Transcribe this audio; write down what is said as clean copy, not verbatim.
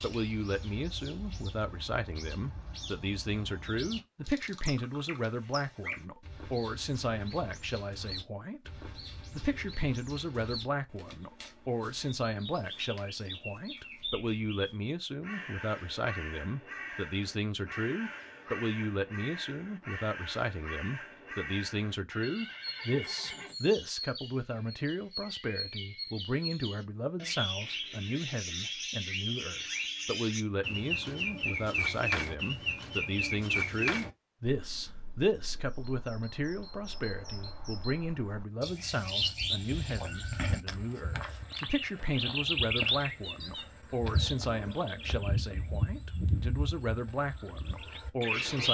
But will you let me assume, without reciting them, that these things are true? The picture painted was a rather black one. Or, since I am black, shall I say white? The picture painted was a rather black one. Or, since I am black, shall I say white? But will you let me assume, without reciting them, that these things are true? But will you let me assume, without reciting them, that these things are true? This, coupled with our material prosperity, will bring into our beloved South a new heaven and a new earth. But will you let me assume, without reciting them, that these things are true? This, coupled with our material prosperity, will bring into our beloved South a new heaven and a new earth. The picture painted was a rather black one. Or, since I am black, shall I say white? It was a rather black one. Or, since